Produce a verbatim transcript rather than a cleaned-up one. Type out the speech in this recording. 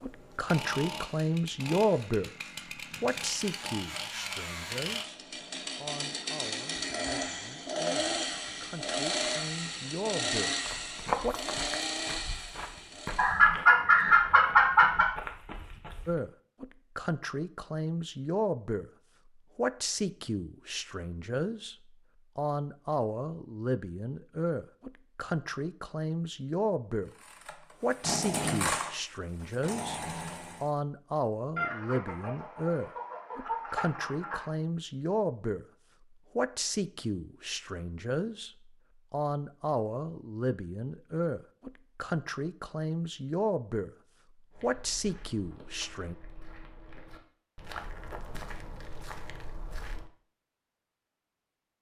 What country claims your bill? What seek ye, strangers? On our land, country claims your bill. What? Birth. What country claims your birth? What seek you, strangers? On our Libyan earth. What country claims your birth? What seek you, strangers? On our Libyan earth. What country claims your birth? What seek you, strangers? On our Libyan earth. What country claims your birth? What seek you, strangers?